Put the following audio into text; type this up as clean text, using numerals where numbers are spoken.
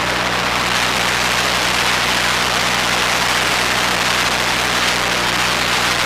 (no speech)